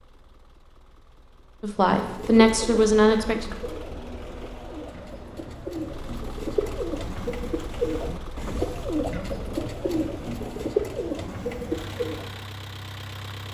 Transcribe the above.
Fly. The next was an unexpected.